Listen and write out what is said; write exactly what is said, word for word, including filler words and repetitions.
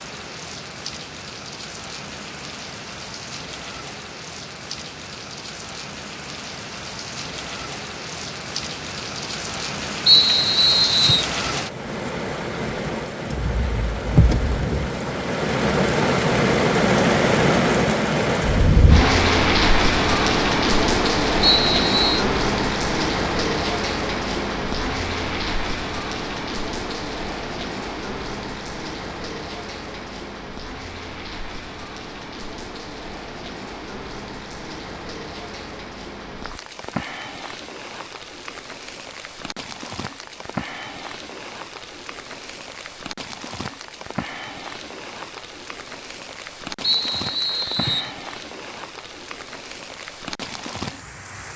(no speech)